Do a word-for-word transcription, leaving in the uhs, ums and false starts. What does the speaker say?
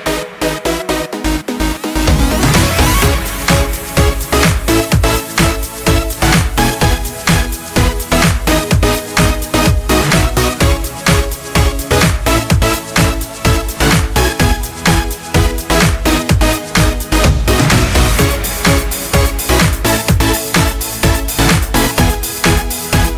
(no speech)